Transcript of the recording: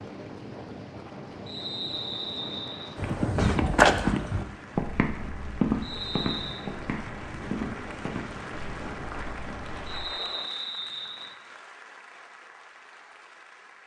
(no speech)